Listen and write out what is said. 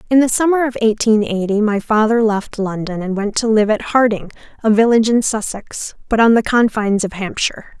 In the summer of 1880, my father left London and went to live at Harding, a village in Sussex, but on the confines of Hampshire.